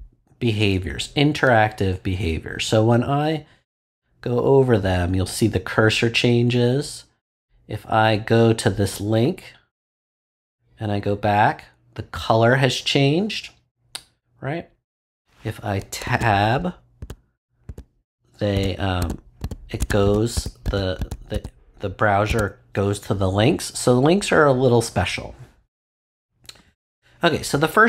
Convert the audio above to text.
behaviors, interactive behaviors. So when I go over them, you'll see the cursor changes. If I go to this link and I go back, the color has changed, right? If I tab, the browser goes to the links. So the links are a little special. Okay, so the first